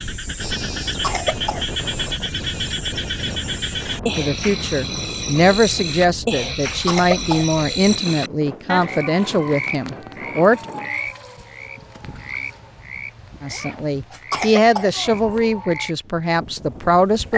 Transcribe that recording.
For the future, never suggested that she might be more intimately confidential with him, or constantly. He had the chivalry, which is perhaps the proudest